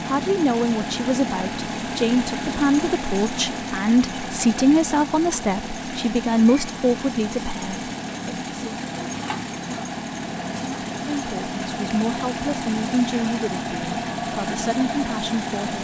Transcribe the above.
Hardly knowing what she was about, Jane took the pan to the porch and, seating herself on the step, she began most awkwardly to pare. Importance was more helpless than even Julie would have been, felt a sudden compassion for her